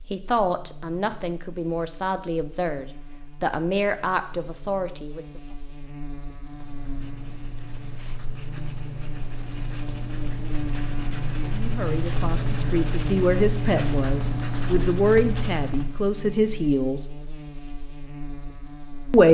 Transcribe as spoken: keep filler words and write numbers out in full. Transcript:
He thought, and nothing could be more sadly absurd, that a mere act of authority would suffice. He hurried across the street to see where his pet was, with the worried Tabby close at his heels.